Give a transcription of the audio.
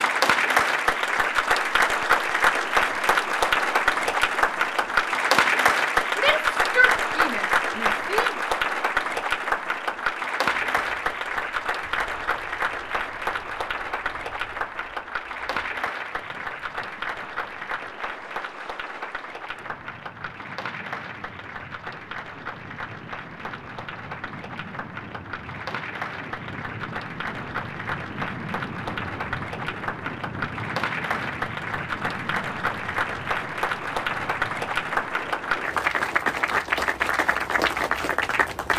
(no speech)